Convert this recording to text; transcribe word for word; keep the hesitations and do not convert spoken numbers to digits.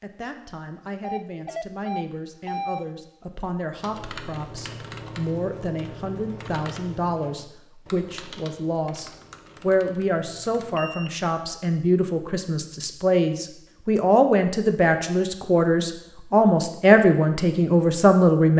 At that time, I had advanced to my neighbors and others upon their hop crops more than a hundred thousand dollars, which was lost. Where we are so far from shops and beautiful Christmas displays, we all went to the bachelor's quarters, almost everyone taking over some little remembrance